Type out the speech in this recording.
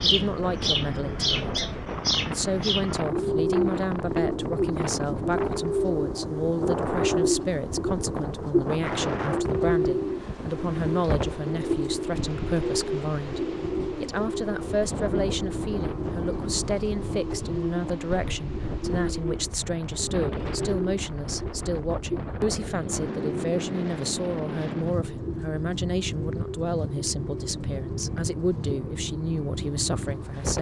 He did not like your meddling tonight. And so he went off, leading Madame Babette rocking herself backwards and forwards in all the depression of spirits consequent upon the reaction after the brandy, and upon her knowledge of her nephew's threatened purpose combined. Yet after that first revelation of feeling, her look was steady and fixed in another direction to that in which the stranger stood, still motionless, still watching. As he fancied that if Virginie never saw or heard more of him, her imagination would not dwell on his simple disappearance, as it would do if she knew what he was suffering for her sake.